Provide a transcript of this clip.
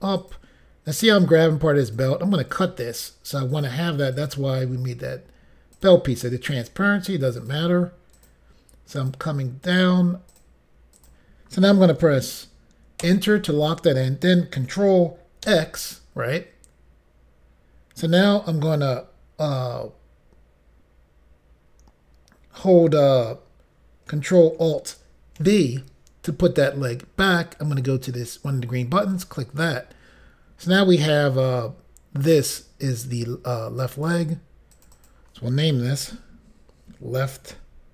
up. Now see how I'm grabbing part of this belt? I'm going to cut this. So I want to have that. That's why we made that belt piece. So the transparency doesn't matter. So I'm coming down. So now I'm going to press Enter to lock that in. Then Control X, right? So now I'm going to hold Control Alt V to put that leg back. I'm going to go to this one of the green buttons, click that. So now we have this is the left leg. So we'll name this left